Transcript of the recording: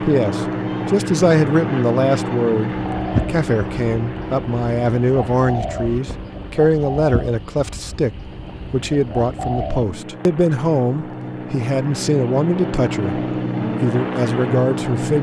P.S. Just as I had written the last word, a Kaffir came up my avenue of orange trees, carrying a letter in a cleft stick, which he had brought from the post. He had been home. He hadn't seen a woman to touch her, either as regards her figure